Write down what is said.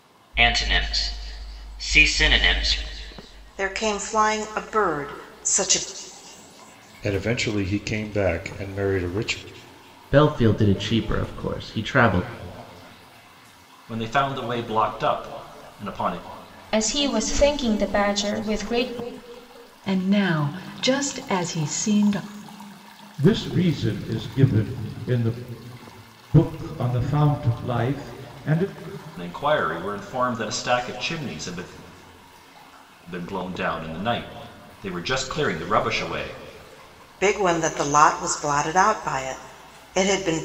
Antonyms. See synonyms. There came flying a bird, such a... And eventually he came back and married a rich... Belfield did it cheaper, of course. He traveled. When they found the way blocked up, and upon it... As he was thanking the badger with great... And now, just as he seemed... This reason is given in the book on the fount of life, and an inquiry were informed that a stack of chimneys had been blown down in the night. They were just clearing the rubbish away. Big one that the lot was blotted out by it. It had been